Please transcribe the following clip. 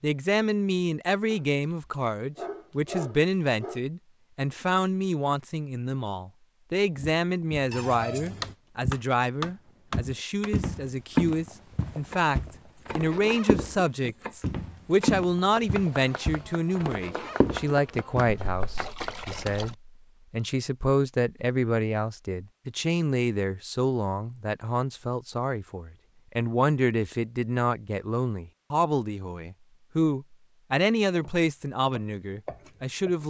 They examined me in every game of cards which has been invented, and found me wanting in them all. They examined me as a rider, as a driver, as a shootist, as a cueist, in fact, in a range of subjects which I will not even venture to enumerate. She liked a quiet house, she said, and she supposed that everybody else did. The chain lay there so long that Hans felt sorry for it, and wondered if it did not get lonely. Hobbledehoy, who, at any other place than Ahmednugger, I should have